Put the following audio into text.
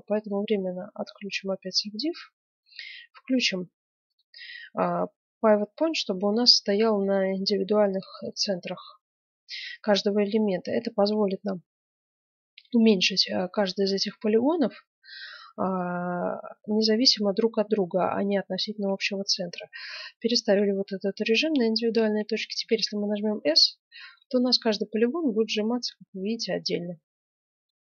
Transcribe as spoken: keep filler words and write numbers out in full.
Поэтому временно отключим опять SafeDiff. Включим Pivot Point, чтобы у нас стоял на индивидуальных центрах каждого элемента. Это позволит нам уменьшить каждый из этих полигонов независимо друг от друга, а не относительно общего центра. Переставили вот этот режим на индивидуальные точки. Теперь, если мы нажмем S, то у нас каждый полигон будет сжиматься, как вы видите, отдельно.